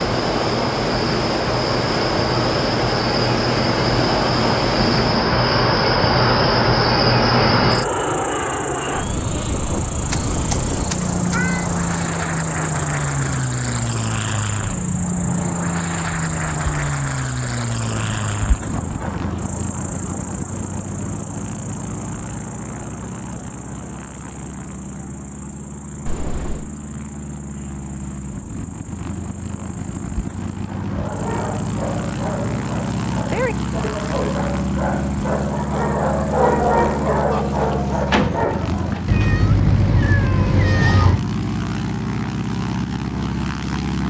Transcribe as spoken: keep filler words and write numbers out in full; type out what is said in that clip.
(no speech)